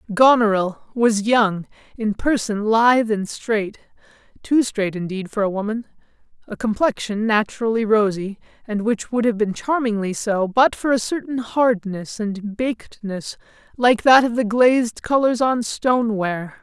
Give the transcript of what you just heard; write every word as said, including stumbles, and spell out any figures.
Goneril was young, in person lithe and straight, too straight indeed for a woman, a complexion naturally rosy, and which would have been charmingly so but for a certain hardness and bakedness, like that of the glazed colours on stoneware,